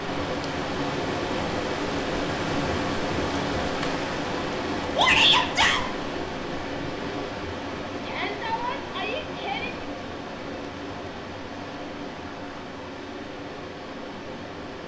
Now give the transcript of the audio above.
What are you doing? And someone? Are you kidding?